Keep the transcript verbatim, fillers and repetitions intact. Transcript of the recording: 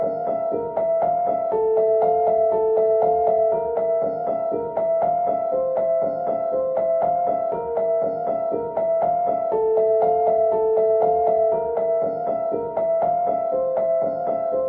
(no speech)